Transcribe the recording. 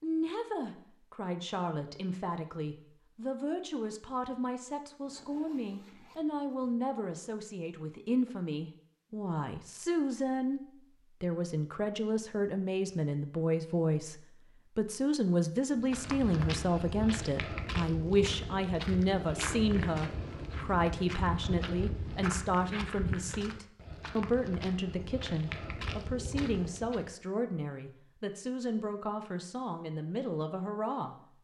"Never!" cried Charlotte emphatically. "The virtuous part of my sex will scorn me, and I will never associate with infamy." "Why, Susan!" There was incredulous, hurt amazement in the boy's voice, but Susan was visibly steeling herself against it. "I wish I had never seen her!" cried he passionately, and starting from his seat. Burton entered the kitchen, a proceeding so extraordinary that Susan broke off her song in the middle of a hurrah.